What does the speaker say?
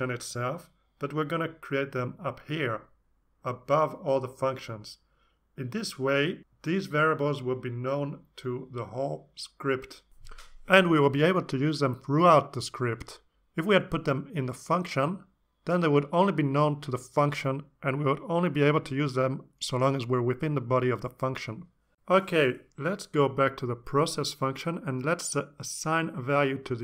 in itself, but we're going to create them up here, above all the functions. In this way, these variables will be known to the whole script. And we will be able to use them throughout the script. If we had put them in the function, then they would only be known to the function, and we would only be able to use them so long as we're within the body of the function. Okay, let's go back to the process function and let's assign a value to